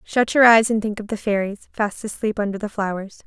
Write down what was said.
Shut your eyes and think of the fairies, fast asleep under the flowers.